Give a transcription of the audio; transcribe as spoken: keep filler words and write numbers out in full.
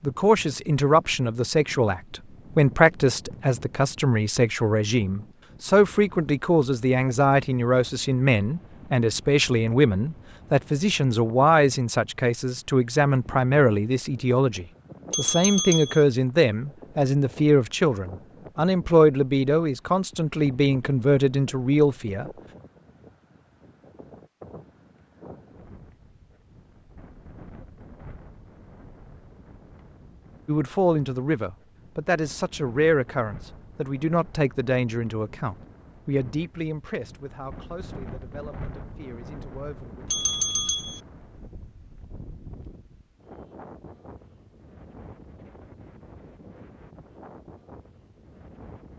The cautious interruption of the sexual act, when practiced as the customary sexual regime, so frequently causes the anxiety neurosis in men, and especially in women, that physicians are wise in such cases to examine primarily this etiology. The same thing occurs in them as in the fear of children. Unemployed libido is constantly being converted into real fear, we would fall into the river, but that is such a rare occurrence that we do not take the danger into account. We are deeply impressed with how closely the development of fear is interwoven with